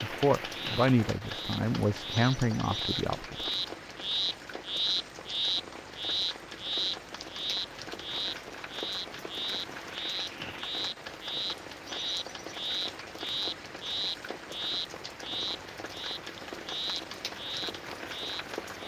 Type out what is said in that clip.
The fourth, bunny leg this time, was scampering off to the object.